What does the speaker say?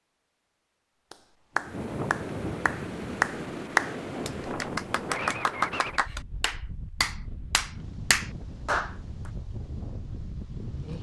(no speech)